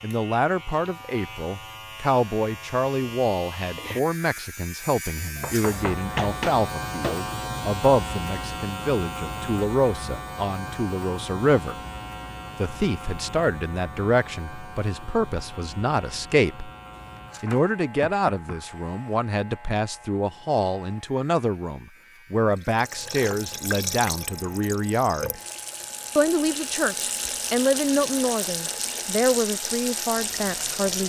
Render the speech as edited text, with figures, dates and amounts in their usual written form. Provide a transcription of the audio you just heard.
In the latter part of April, cowboy Charlie Wall had 4 Mexicans helping him irrigating alfalfa field above the Mexican village of Tularosa on Tularosa River. The thief had started in that direction, but his purpose was not escape. In order to get out of this room, one had to pass through a hall into another room, where a back stairs led down to the rear yard. Going to leave the church and live in Milton, Oregon. There were the 3 Fard Fats hardly